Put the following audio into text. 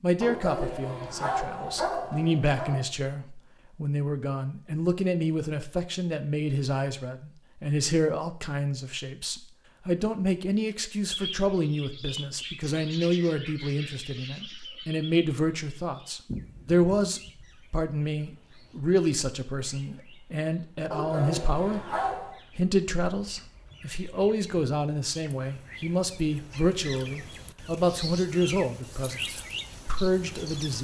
My dear Copperfield, said Traddles, leaning back in his chair when they were gone, and looking at me with an affection that made his eyes red, and his hair all kinds of shapes. I don't make any excuse for troubling you with business, because I know you are deeply interested in it, and it may divert your thoughts. There was, pardon me, really such a person, and at all in his power? Hinted Traddles. If he always goes on in the same way, he must be, virtually, about 200 years old at present, purged of a disease.